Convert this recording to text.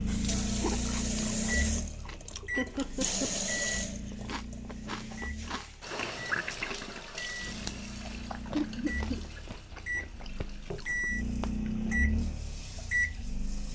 (no speech)